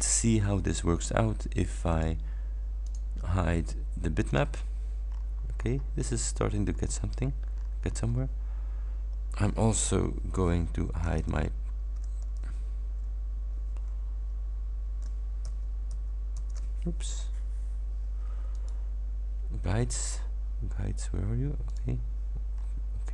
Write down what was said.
see how this works out if I hide the bitmap. Okay, this is starting to get somewhere. I'm also going to hide my guides. Where are you? Okay.